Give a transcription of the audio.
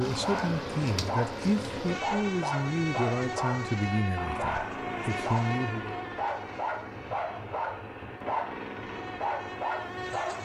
a certain thing that if he always knew the right time to begin everything, if he knew